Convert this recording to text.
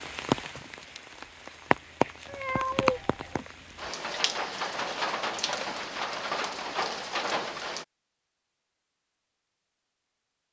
(no speech)